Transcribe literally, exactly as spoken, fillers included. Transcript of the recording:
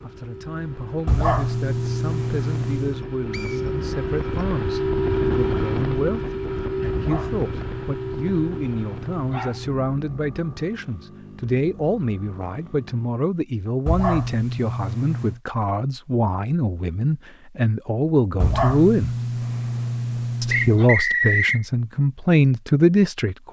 After a time, Pahom noticed that some peasant dealers were living on separate farms and were growing wealthy, and he thought, "But you in your towns are surrounded by temptations. Today all may be right, but tomorrow the Evil One may tempt your husband with cards, wine, or women, and all will go to ruin." He lost patience and complained to the district